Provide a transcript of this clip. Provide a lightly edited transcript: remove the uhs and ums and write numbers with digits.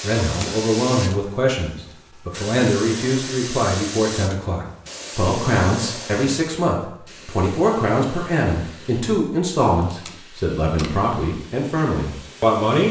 Redhelm overwhelmed him with questions, but Philander refused to reply before 10 o'clock. 12 crowns every 6 months, 24 crowns per annum, in 2 installments, said Levin promptly and firmly. Want money?